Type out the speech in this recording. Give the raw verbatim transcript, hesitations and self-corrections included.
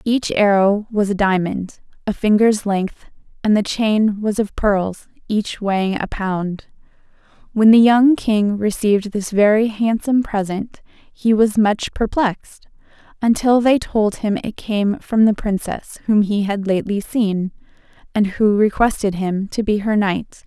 Each arrow was a diamond, a finger's length, and the chain was of pearls, each weighing a pound. When the young king received this very handsome present, he was much perplexed, until they told him it came from the princess whom he had lately seen, and who requested him to be her knight.